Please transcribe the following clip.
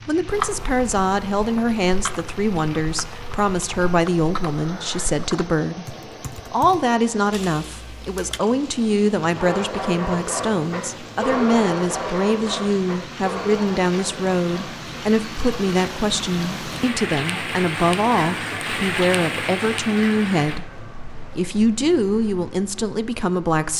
When the Princess Parizade held in her hands the 3 wonders promised her by the old woman, she said to the bird, "All that is not enough. It was owing to you that my brothers became black stones. Other men as brave as you have ridden down this road and have put me that question. Speak to them, and above all, beware of ever turning your head. If you do, you will instantly become a black stone.